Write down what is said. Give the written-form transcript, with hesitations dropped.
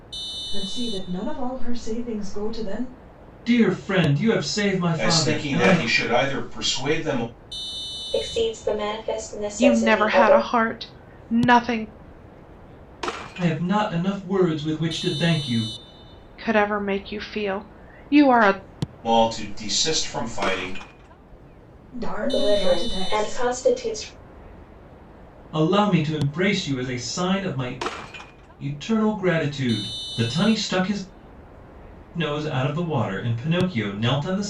And see that none of all her savings go to them. Dear friend, you have saved my father. I was thinking that he should either persuade them... exceeds the manifest necessity. You never had a heart. Nothing. I have not enough words with which to thank you. Could ever make you feel. You are a... All to desist from fighting. Delivered and constitutes... Allow me to embrace you as a sign of my eternal gratitude. The tunny stuck his nose out of the water, and Pinocchio knelt on the